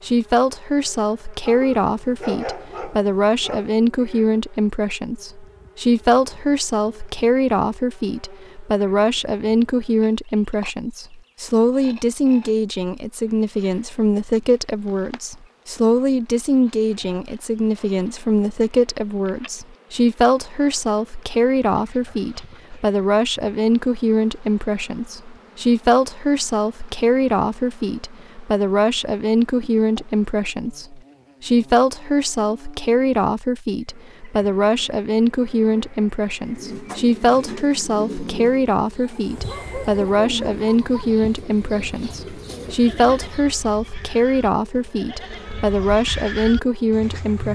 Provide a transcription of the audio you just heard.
She felt herself carried off her feet by the rush of incoherent impressions. She felt herself carried off her feet by the rush of incoherent impressions, slowly disengaging its significance from the thicket of words. Slowly disengaging its significance from the thicket of words. She felt herself carried off her feet by the rush of incoherent impressions. She felt herself carried off her feet by the rush of incoherent impressions. She felt herself carried off her feet by the rush of incoherent impressions. She felt herself carried off her feet by the rush of incoherent impressions. She felt herself carried off her feet by the rush of incoherent impressions.